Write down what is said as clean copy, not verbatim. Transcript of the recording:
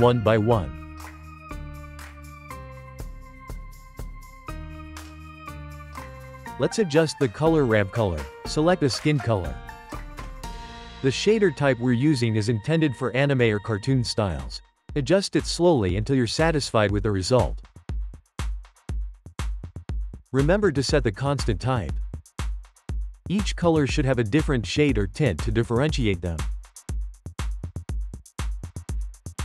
one by one. Let's adjust the color ramp color. Select a skin color. The shader type we're using is intended for anime or cartoon styles. Adjust it slowly until you're satisfied with the result. Remember to set the constant type. Each color should have a different shade or tint to differentiate them.